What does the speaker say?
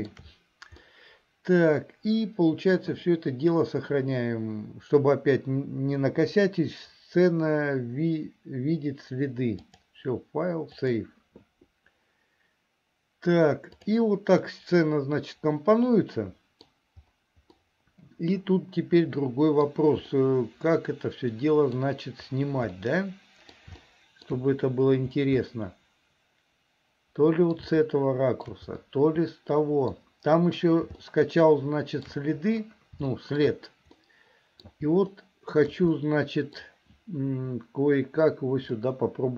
Так, и получается все это дело сохраняем, чтобы опять не накосячить. Сцена видит следы. Все, файл, сейв. Так, и вот так сцена, значит, компонуется. И тут теперь другой вопрос, как это все дело, значит, снимать, да? Чтобы это было интересно. То ли вот с этого ракурса, то ли с того. Там еще скачал, значит, следы, ну, след. И вот хочу, значит, кое-как его сюда попробовать.